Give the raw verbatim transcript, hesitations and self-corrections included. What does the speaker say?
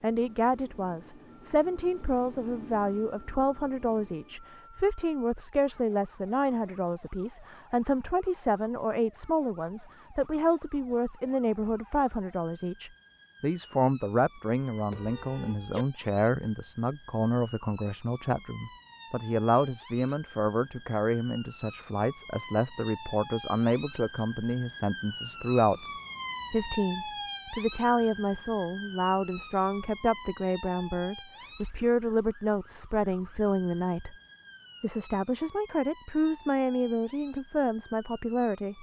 And egad it was. Seventeen pearls of a value of twelve hundred dollars each, fifteen worth scarcely less than nine hundred dollars apiece, and some twenty seven or eight smaller ones that we held to be worth in the neighborhood of five hundred dollars each. These formed the wrapped ring around Lincoln in his own chair in the snug corner of the congressional chat room. But he allowed his vehement fervor to carry him into such flights as left the reporters unable to accompany his sentences throughout. Fifteen. To the tally of my soul, loud and strong kept up the gray-brown bird, with pure deliberate notes spreading, filling the night. This establishes my credit, proves my amiability, and confirms my popularity.